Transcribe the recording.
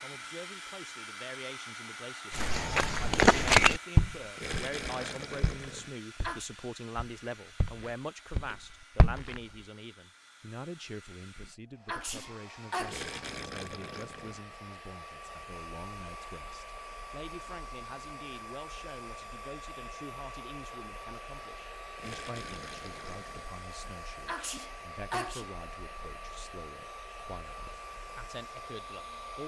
I'm observing closely the variations in the glacier system. I can infer that where it lies unbroken and smooth, the supporting land is level, and where much crevassed, the land beneath is uneven. He nodded cheerfully and proceeded with the preparation of breakfast, as though he had just risen from his blankets after a long night's rest. Lady Franklin has indeed well shown what a devoted and true-hearted Englishwoman can accomplish. In spite of which, he crouched upon his snowshoes, and beckoned for Rod to approach slowly, quietly. Aten echoed Bluff.